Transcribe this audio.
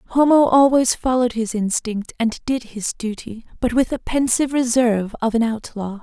Homo always followed his instinct and did his duty, but with the pensive reserve of an outlaw.